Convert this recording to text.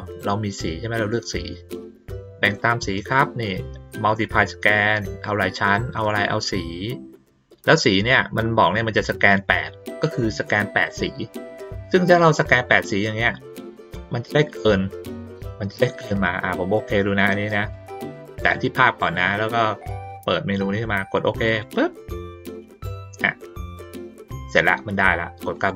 เรามีสีใช่ไหมเราเลือกสีแบ่งตามสีครับนี่ multiply scan เอารายชั้นเอาอะไรเอาสีแล้วสีเนี่ยมันบอกเนี่ยมันจะสแกน8ก็คือสแกน8สีซึ่งถ้าเราสแกน8สีอย่างเงี้ยมันจะได้เกินมาผมโอเคดูนะอันนี้นะแต่ที่ภาพก่อนนะแล้วก็เปิดเมนูนี้มากดโอเคปุ๊บเสร็จละมันได้ละกด